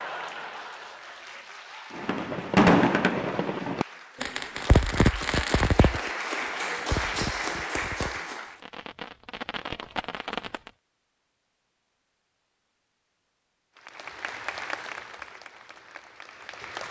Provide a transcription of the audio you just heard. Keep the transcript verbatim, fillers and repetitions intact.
(no speech)